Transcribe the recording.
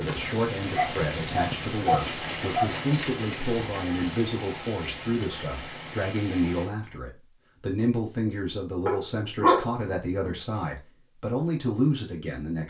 a short end of thread attached to the work, which was instantly pulled by an invisible force through the stuff, dragging the needle after it. The nimble fingers of the little seamstress caught it at the other side, but only to lose it again the next